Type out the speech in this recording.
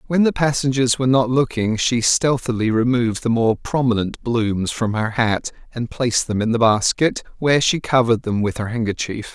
When the passengers were not looking, she stealthily removed the more prominent blooms from her hat and placed them in the basket, where she covered them with her handkerchief.